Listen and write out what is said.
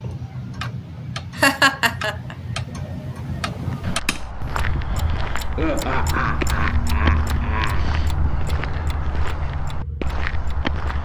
(no speech)